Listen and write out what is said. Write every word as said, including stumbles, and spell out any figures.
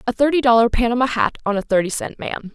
A thirty dollar Panama hat on a thirty cent man.